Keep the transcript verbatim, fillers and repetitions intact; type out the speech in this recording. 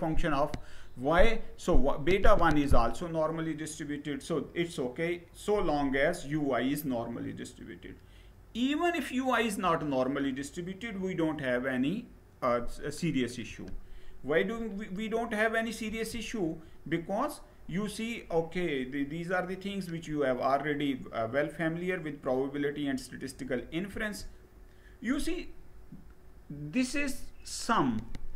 function of y. So beta one is also normally distributed, so it's okay so long as ui is normally distributed. Even if ui is not normally distributed, we don't have any uh, serious issue. Why do we, we don't have any serious issue? Because you see, okay, the, these are the things which you have already uh, well familiar with probability and statistical inference. You see, this is sum.